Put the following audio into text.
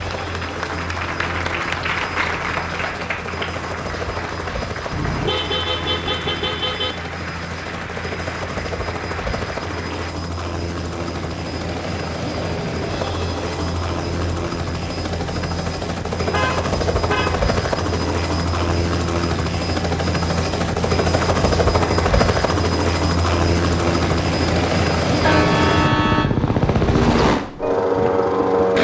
(no speech)